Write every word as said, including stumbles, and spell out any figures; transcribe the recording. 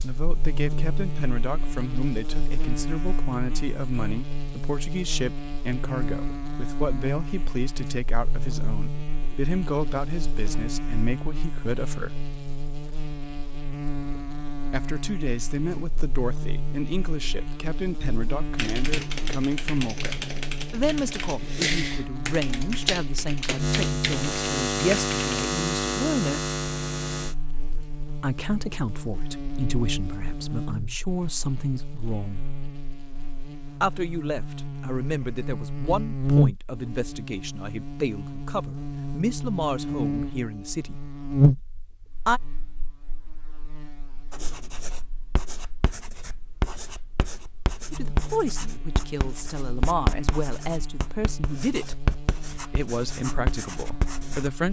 In a vote they gave Captain Penruddock, from whom they took a considerable quantity of money, the Portuguese ship, and cargo, with what bail he pleased to take out of his own, bid him go about his business, and make what he could of her. After two days they met with the Dorothy, an English ship, Captain Penruddock commanded, coming from Mocha. "Then, Mister Cole, if you could arrange to have the same kind of treatment given us yesterday with Mister Werner—" "I can't account for it. Intuition, perhaps, but I'm sure something's wrong." "After you left, I remembered that there was one point of investigation I had failed to cover. Miss Lamar's home here in the city. I... to the poison which killed Stella Lamar, as well as to the person who did it." It was impracticable, for the French